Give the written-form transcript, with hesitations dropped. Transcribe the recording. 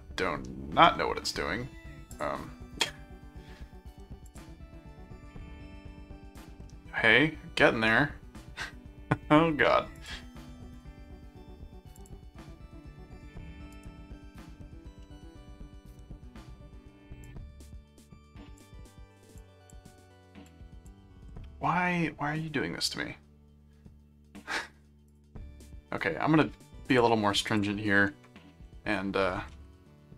do not know what it's doing. Hey, getting there. Oh god. Why are you doing this to me? Okay, I'm gonna be a little more stringent here and